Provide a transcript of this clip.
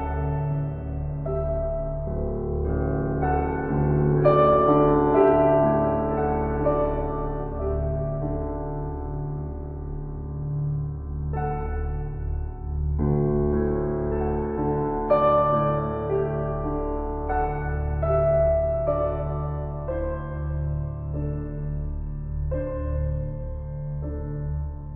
(no speech)